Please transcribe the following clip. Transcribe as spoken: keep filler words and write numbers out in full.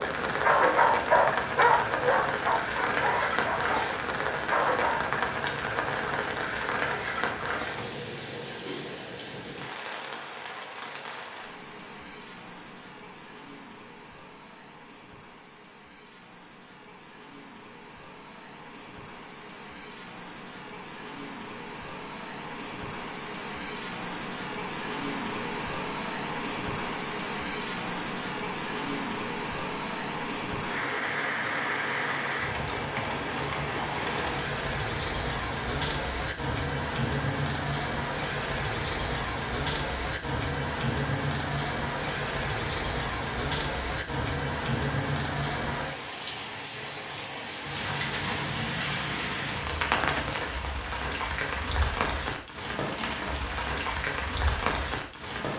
(no speech)